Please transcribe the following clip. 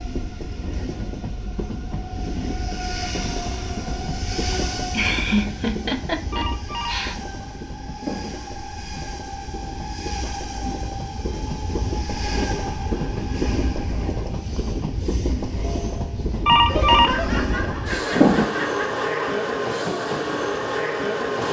(no speech)